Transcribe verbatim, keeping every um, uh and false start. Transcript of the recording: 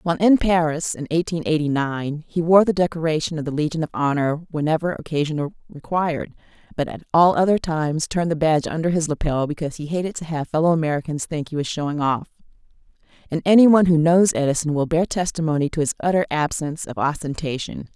While in Paris in eighteen eighty-nine, he wore the decoration of the Legion of Honor whenever occasion required, but at all other times turned the badge under his lapel because he hated to have fellow Americans think he was showing off. And anyone who knows Edison will bear testimony to his utter absence of ostentation.